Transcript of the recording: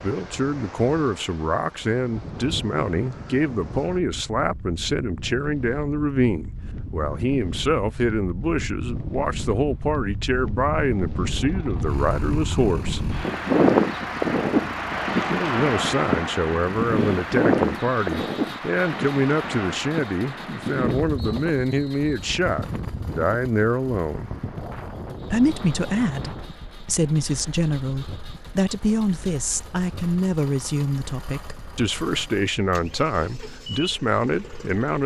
Bill turned the corner of some rocks and, dismounting, gave the pony a slap and sent him tearing down the ravine, while he himself hid in the bushes and watched the whole party tear by in the pursuit of the riderless horse. There were no signs, however, of an attacking party, and coming up to the shanty, he found one of the men whom he had shot, dying there alone. "Permit me to add," said Mrs. General, "that beyond this I can never resume the topic." His first station on time, dismounted and mounted